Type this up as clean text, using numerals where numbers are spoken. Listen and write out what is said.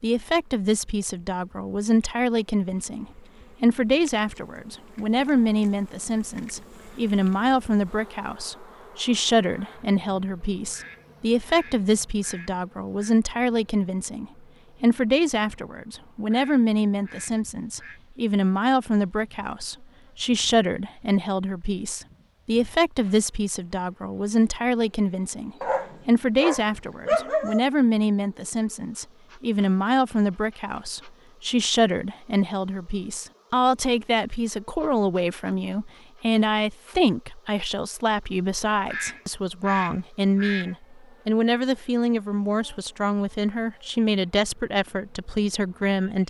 The effect of this piece of doggerel was entirely convincing, and for days afterwards, whenever Minnie meant The Simpsons, even a mile from the brick house, she shuddered and held her peace. The effect of this piece of doggerel was entirely convincing, and for days afterwards, whenever Minnie meant The Simpsons, even a mile from the brick house, she shuddered and held her peace. The effect of this piece of doggerel was entirely convincing, and for days afterwards, whenever Minnie meant The Simpsons, even a mile from the brick house, she shuddered and held her peace. I'll take that piece of coral away from you, and I think I shall slap you besides. This was wrong and mean, and whenever the feeling of remorse was strong within her, she made a desperate effort to please her grim and